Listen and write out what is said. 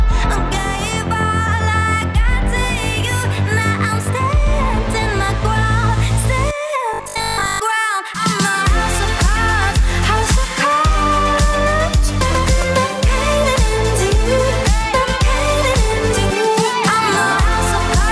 (no speech)